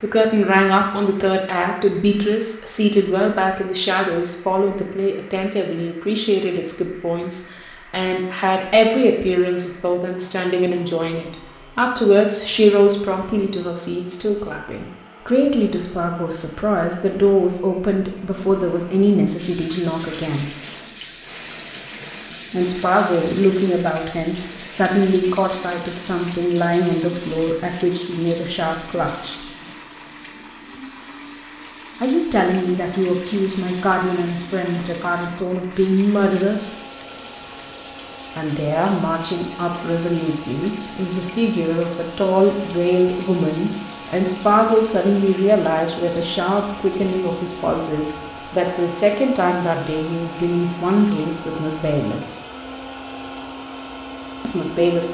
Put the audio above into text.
The curtain rang up on the third act, and Beatrice, seated well back in the shadows, followed the play attentively, appreciated its good points, and had every appearance of both understanding and enjoying it. Afterwards, she rose promptly to her feet, still clapping. Greatly to Spargo's surprise, the door was opened before there was any necessity to knock again. And Spargo, looking about him, suddenly caught sight of something lying on the floor, at which he made a sharp clutch. "Are you telling me that you accuse my guardian and his friend Mr. Cardlestone of being murderers?" And there, marching up resolutely, was the figure of a tall, veiled woman, and Spargo suddenly realized with a sharp quickening of his pulses that for the second time that day he was beneath one roof with Miss Bayliss. Miss Bayliss